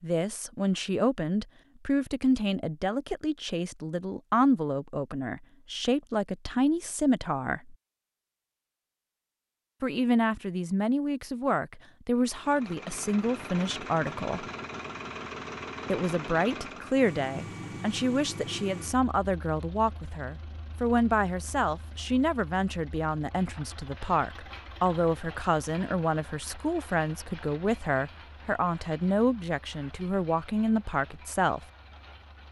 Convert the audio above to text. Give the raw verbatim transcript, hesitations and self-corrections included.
This, when she opened, proved to contain a delicately chased little envelope opener, shaped like a tiny scimitar. For even after these many weeks of work, there was hardly a single finished article. It was a bright, clear day, and she wished that she had some other girl to walk with her, for when by herself, she never ventured beyond the entrance to the park, although if her cousin or one of her school friends could go with her, her aunt had no objection to her walking in the park itself.